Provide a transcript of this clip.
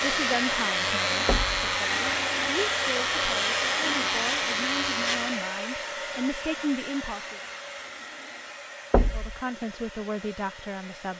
This is unscience now, said Betty. You failed to tell us that I was born ignorant of my own mind, and mistaking the impulses. Well, the conference with the worthy doctor on the